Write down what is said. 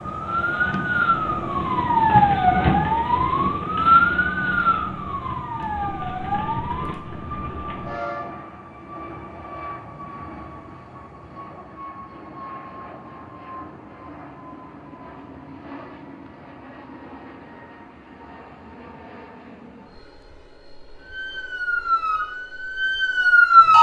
(no speech)